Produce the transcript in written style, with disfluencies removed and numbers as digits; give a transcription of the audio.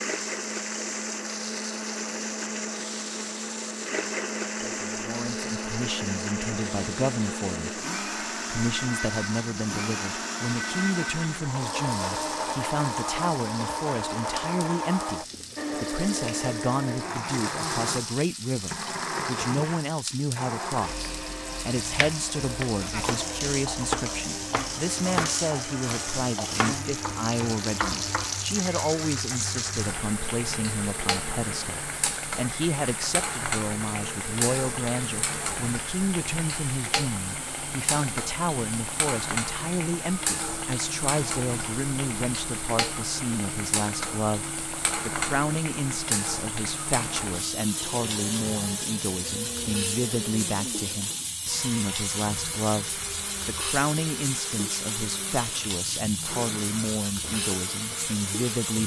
Warrants and commissions intended by the governor for them. Commissions that had never been delivered. When the king returned from his journey, he found the tower in the forest entirely empty. The princess had gone with the duke across a great river, which no one else knew how to cross. At its head stood a board with this curious inscription. This man says he was a private in the 5th Iowa Regiment. She had always insisted upon placing him upon a pedestal, and he had accepted her homage with royal grandeur. When the king returned from his journey, he found the tower in the forest entirely empty. As Trysdale grimly wrenched apart the scene of his last love, the crowning instance of his fatuous and tardily mourned egoism came vividly back to him. Scene of his last love, the crowning instance of his fatuous and tardily mourned egoism came vividly